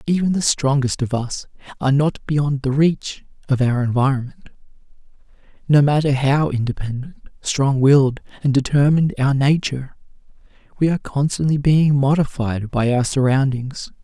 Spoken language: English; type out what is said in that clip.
even the strongest of us are not beyond the reach of our environment. No matter how independent, strong-willed, and determined our nature, we are constantly being modified by our surroundings